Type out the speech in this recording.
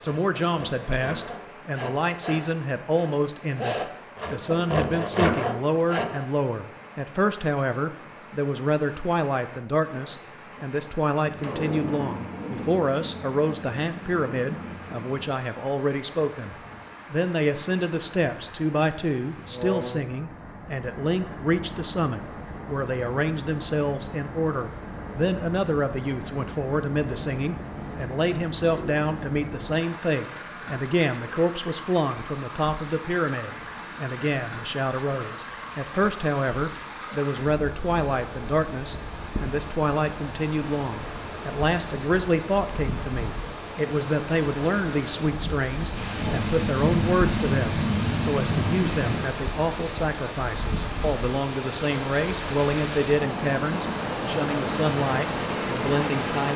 Some more joms had passed, and the light season had almost ended. The sun had been sinking lower and lower. At first, however, there was rather twilight than darkness, and this twilight continued long. Before us arose the half pyramid of which I have already spoken. Then they ascended the steps 2 by 2, still singing, and at length reached the summit, where they arranged themselves in order. Then another of the youths went forward amid the singing, and laid himself down to meet the same fate. And again the corpse was flung from the top of the pyramid, and again the shout arose. At first, however, there was rather twilight than darkness, and this twilight continued long. At last a grisly thought came to me. It was that they would learn these sweet strains, and put their own words to them, so as to use them at the awful sacrifices. All belonged to the same race, dwelling as they did in caverns, shunning the sunlight, and blending kindly